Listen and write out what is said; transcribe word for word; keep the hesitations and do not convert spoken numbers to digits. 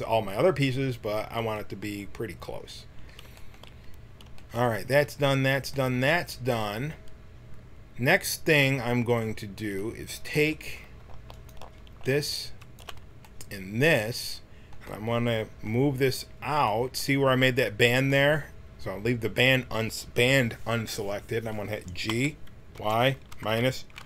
all my other pieces, but I want it to be pretty close. All right, that's done, that's done, that's done. Next thing I'm going to do is take this and this, and I'm going to move this out. See where I made that band there? So I'll leave the band, uns band unselected, and I'm going to hit G, Y, minus